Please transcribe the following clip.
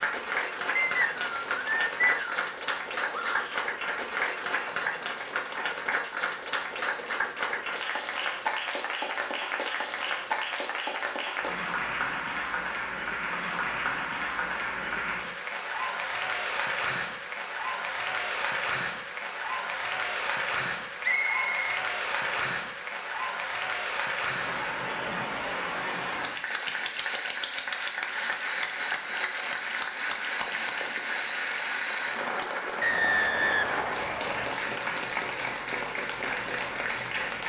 (no speech)